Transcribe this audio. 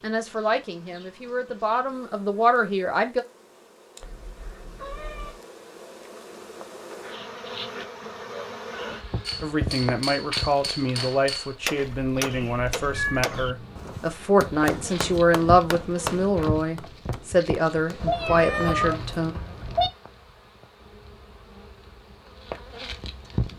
And as for liking him, if he were at the bottom of the water here, I'd go... Everything that might recall to me the life which she had been leading when I first met her. A fortnight since you were in love with Miss Milroy, said the other in a quiet, measured tone.